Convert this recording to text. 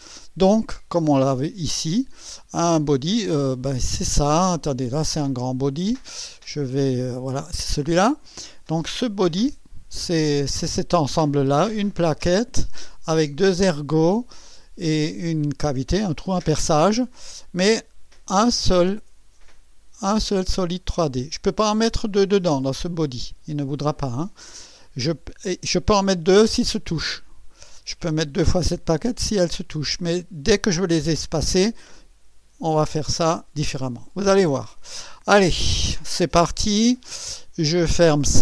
Donc, comme on l'avait ici, un body, c'est ça. Attendez, là c'est un grand body. Je vais, voilà, c'est celui-là. Donc ce body, c'est cet ensemble-là, une plaquette avec 2 ergots et une cavité, un trou, un perçage, mais un seul solide 3D. Je ne peux pas en mettre 2 dedans dans ce body, il ne voudra pas. Hein. Je peux en mettre 2 s'ils se touchent. Je peux mettre 2 fois cette plaquette si elle se touche, mais dès que je veux les espacer, on va faire ça différemment. Vous allez voir. Allez, c'est parti. Je ferme ça.